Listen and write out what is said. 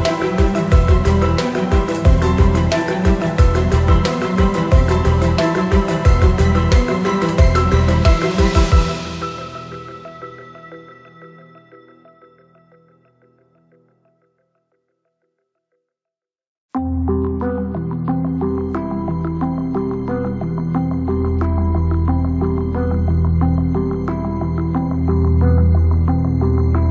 (no speech)